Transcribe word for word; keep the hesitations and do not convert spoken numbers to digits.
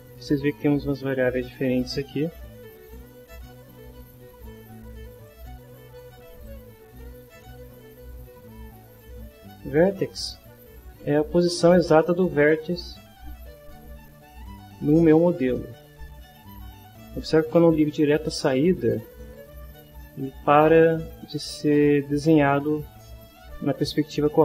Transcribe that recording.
Vocês veem que temos umas variáveis diferentes aqui. Vertex é a posição exata do vértice no meu modelo. Observe que quando eu ligo direto a saída, ele para de ser desenhado na perspectiva correta.